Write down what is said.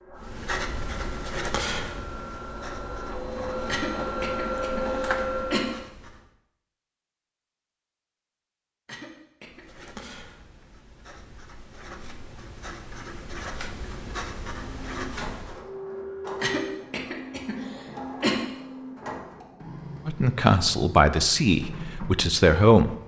Castle by the sea, which is their home.